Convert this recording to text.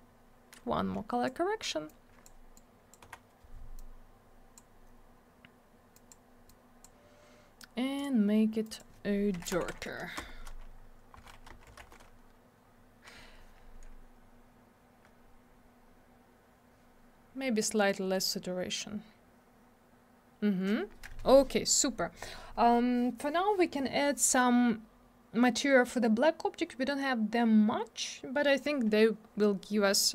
One more color correction. And make it darker. Maybe slightly less saturation. Okay, super. For now we can add some material for the black object. We don't have them much, but I think they will give us